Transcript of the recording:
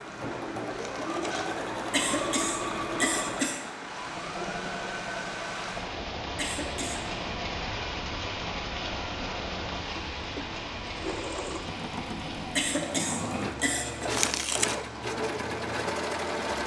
(no speech)